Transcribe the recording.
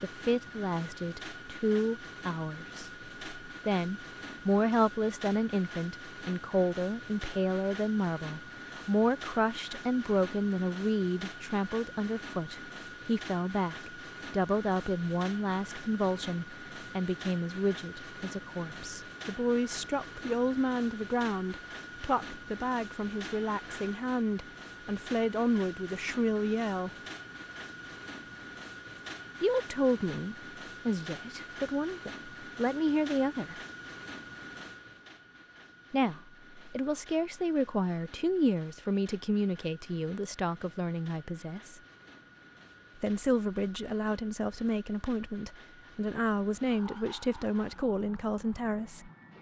The fit lasted 2 hours. Then, more helpless than an infant, and colder and paler than marble, more crushed and broken than a reed trampled underfoot, he fell back, doubled up in one last convulsion, and became as rigid as a corpse. The boys struck the old man to the ground, plucked the bag from his relaxing hand, and fled onward with a shrill yell. "You have told me, as yet, but one of them. Let me hear the other." Now, it will scarcely require 2 years for me to communicate to you the stock of learning I possess. Then Silverbridge allowed himself to make an appointment, and an hour was named at which Tifto might call in Carlton Terrace.